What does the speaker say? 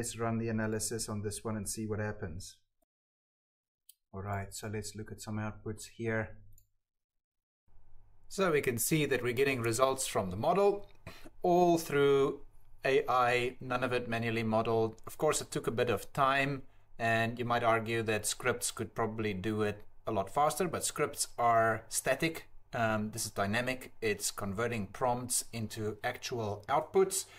Let's run the analysis on this one and see what happens. Alright, so let's look at some outputs here. So we can see that we're getting results from the model, all through AI, none of it manually modeled. Of course, it took a bit of time, and you might argue that scripts could probably do it a lot faster, but scripts are static. This is dynamic. It's converting prompts into actual outputs.